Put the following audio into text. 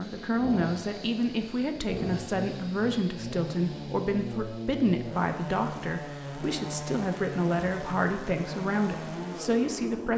The Colonel knows that even if we had taken a sudden aversion to Stilton, or been forbidden it by the doctor, we should still have written a letter of hearty thanks around it. So you see the